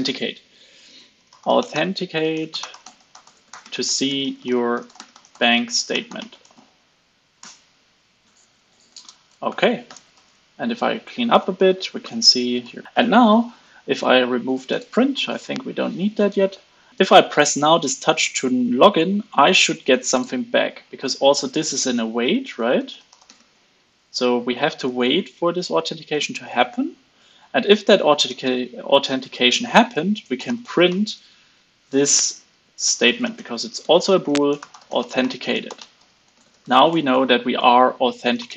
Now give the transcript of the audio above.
Authenticate to see your bank statement. Okay, and if I clean up a bit, we can see here. And now, if I remove that print, I think we don't need that yet. If I press now this touch to login, I should get something back, because also this is in a wait, right? So we have to wait for this authentication to happen. And if that authentication happened, we can print this statement, because it's also a bool authenticated. Now we know that we are authenticated.